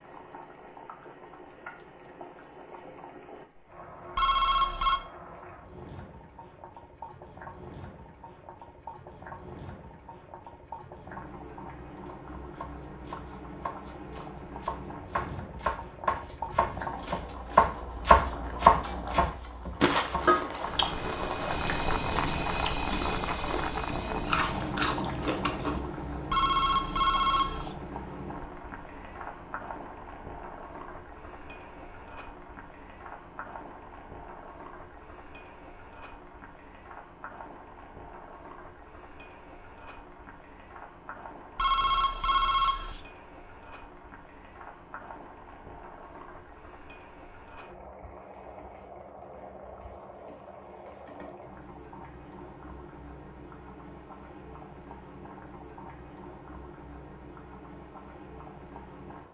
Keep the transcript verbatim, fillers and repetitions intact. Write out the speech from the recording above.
(no speech)